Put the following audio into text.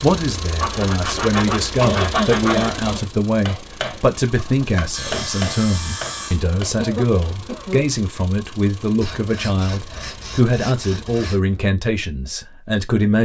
What is there for us when we discover that we are out of the way, but to bethink ourselves and turn? Window sat a girl, gazing from it with the look of a child who had uttered all her incantations, and could imagine